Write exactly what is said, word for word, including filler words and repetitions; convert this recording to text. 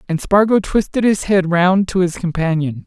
and Spargo twisted his head round to his companion.